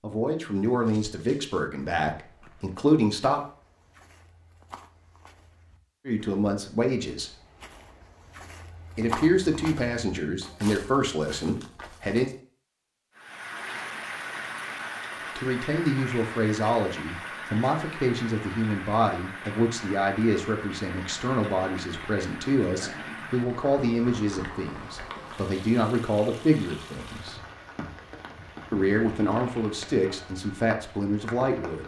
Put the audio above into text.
A voyage from New Orleans to Vicksburg and back, including stop to a month's wages. It appears the two passengers, in their first lesson, headed to retain the usual phraseology, the modifications of the human body, of which the ideas represent external bodies as present to us, we will call the images of things, though they do not recall the figure of things. A career with an armful of sticks and some fat splinters of lightwood.